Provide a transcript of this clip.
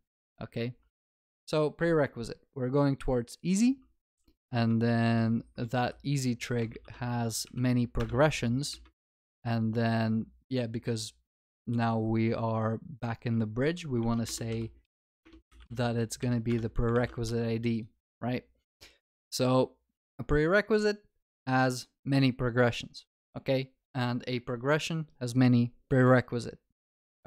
Okay, so prerequisite, we're going towards easy, and then that easy trig has many progressions, and then yeah, because now we are back in the bridge, we want to say that it's going to be the prerequisite ID, right? So a prerequisite has many progressions, okay, and a progression has many prerequisites.